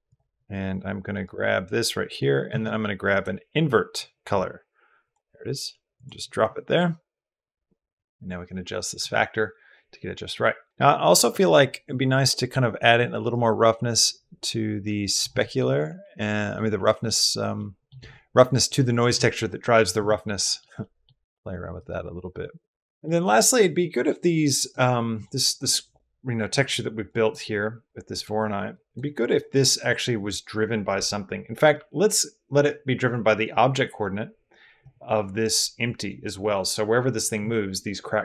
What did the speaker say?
And I'm going to grab this right here, and then I'm going to grab an invert color. There it is. Just drop it there. Now we can adjust this factor to get it just right. Now, I also feel like it'd be nice to kind of add in a little more roughness to the specular, and the roughness to the noise texture that drives the roughness. Play around with that a little bit. And then lastly, it'd be good if these this texture that we've built here with this Voronoi, it'd be good if this actually was driven by something. In fact, let's let it be driven by the object coordinate of this empty as well. So wherever this thing moves, these cracks